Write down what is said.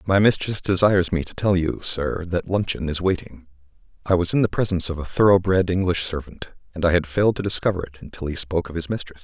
My mistress desires me to tell you, sir, that luncheon is waiting. I was in the presence of a thoroughbred English servant, and I had failed to discover it until he spoke of his mistress.